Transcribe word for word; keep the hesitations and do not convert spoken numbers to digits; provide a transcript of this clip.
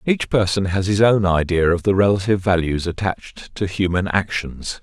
Each person has his own idea of the relative values attached to human actions.